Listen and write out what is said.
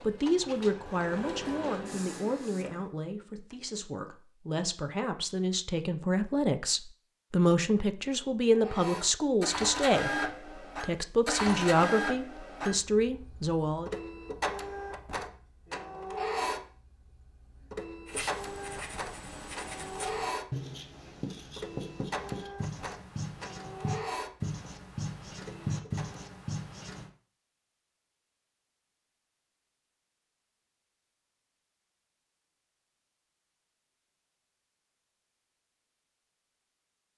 but these would require much more than the ordinary outlay for thesis work, less perhaps than is taken for athletics. The motion pictures will be in the public schools to stay. Textbooks in geography, history, zoology,